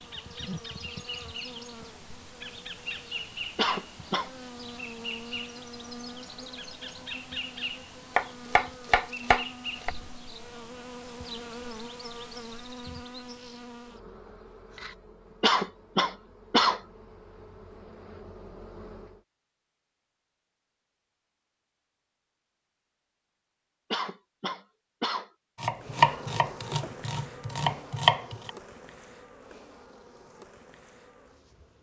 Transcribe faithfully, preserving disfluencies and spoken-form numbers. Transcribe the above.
(no speech)